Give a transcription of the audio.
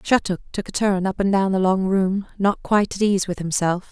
Shattuck took a turn up and down the long room, not quite at ease with himself.